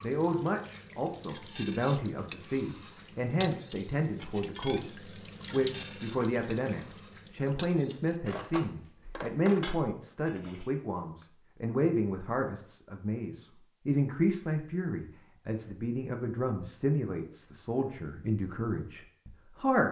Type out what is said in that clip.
They owed much, also, to the bounty of the sea, and hence they tended toward the coast, which, before the epidemic, Champlain and Smith had seen, at many points studded with wigwams and waving with harvests of maize. It increased my fury as the beating of a drum stimulates the soldier into courage. Hark!